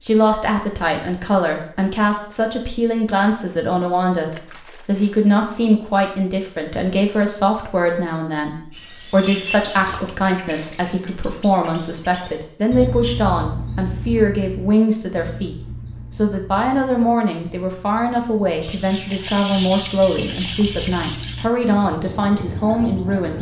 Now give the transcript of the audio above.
She lost appetite and colour, and cast such appealing glances at Onawandah that he could not seem quite indifferent, and gave her a soft word now and then, or did such acts of kindness as he could perform unsuspected. Then they pushed on, and fear gave wings to their feet, so that by another morning they were far enough away to venture to travel more slowly and sleep at night. Hurried on to find his home in ruin,